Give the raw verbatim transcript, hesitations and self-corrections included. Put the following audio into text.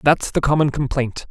That's the common complaint.